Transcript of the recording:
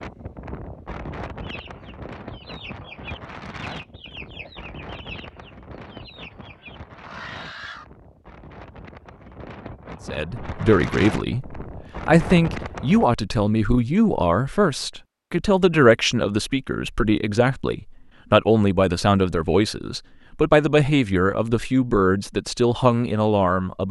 Said, very gravely. I think you ought to tell me who you are first. I could tell the direction of the speakers pretty exactly, not only by the sound of their voices, but by the behavior of the few birds that still hung in alarm above.